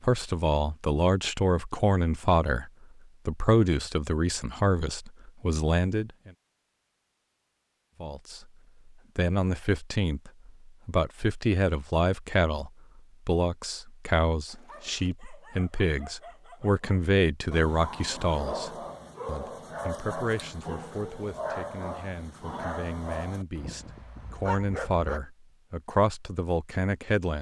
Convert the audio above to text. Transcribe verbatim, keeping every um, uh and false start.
First of all, the large store of corn and fodder, the produce of the recent harvest, was landed in vaults. Then on the fifteenth, about fifty head of live cattle, bullocks, cows, sheep, and pigs, were conveyed to their rocky stalls, and preparations were forthwith taken in hand for conveying man and beast, corn and fodder, across to the volcanic headland